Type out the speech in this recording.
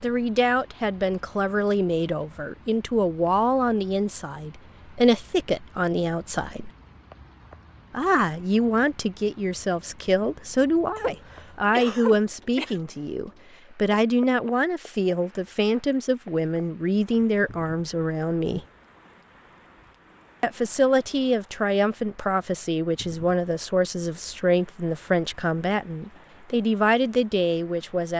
The redoubt had been cleverly made over into a wall on the inside and a thicket on the outside. "Ah, you want to get yourselves killed? So do I who am speaking to you. But I do not want to feel the phantoms of women wreathing their arms around me." That facility of triumphant prophecy which is one of the sources of strength in the French combatant, they divided the day which was